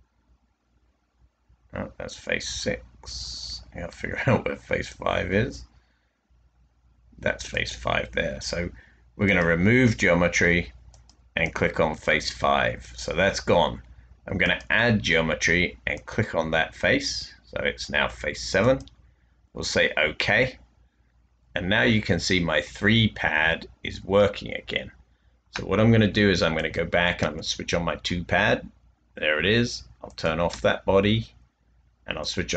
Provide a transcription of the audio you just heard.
Oh, that's phase 6. I gotta figure out where phase 5 is. That's phase 5 there. So we're going to remove geometry and click on face 5. So that's gone. I'm going to add geometry and click on that face. So it's now face 7. We'll say OK. And now you can see my 3 pad is working again. So what I'm going to do is I'm going to go back and I'm going to switch on my 2 pad. There it is. I'll turn off that body and I'll switch